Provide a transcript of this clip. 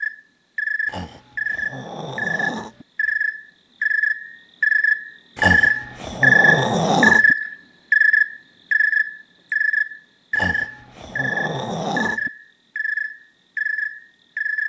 (no speech)